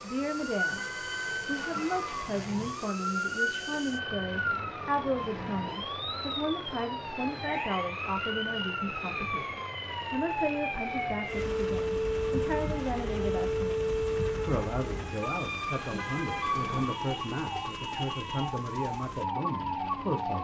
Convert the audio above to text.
Dear Madame, we have much pleasure in informing you that your charming fairy, Avril Vitoni, has won the prize of $25 offered in our recent competition. I must tell you that Punch's basket is again entirely renovated as new. We're allowed to go out, except on Sunday. We attend the first Mass at the Church of Santa Maria Maccaboni, close by